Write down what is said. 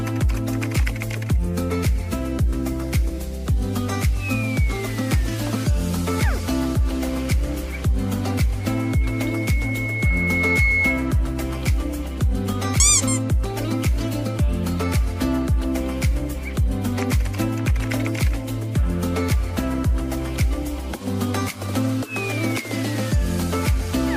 (no speech)